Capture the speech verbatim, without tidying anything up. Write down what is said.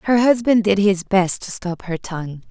Her husband did his best to stop her tongue.